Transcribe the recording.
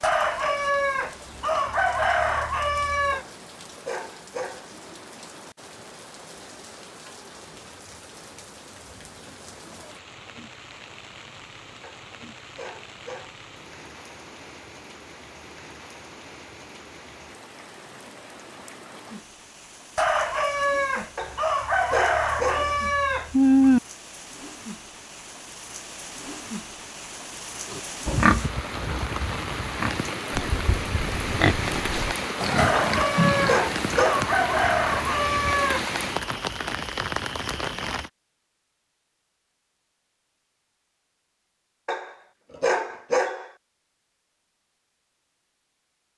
(no speech)